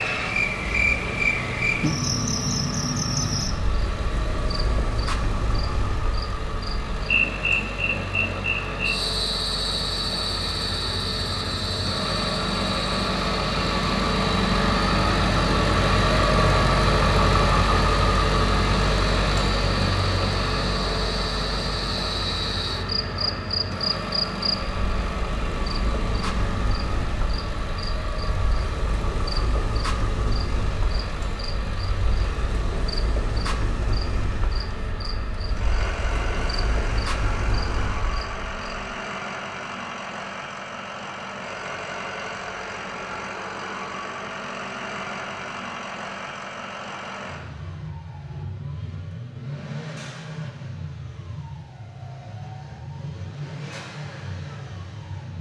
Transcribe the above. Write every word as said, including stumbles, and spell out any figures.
(no speech)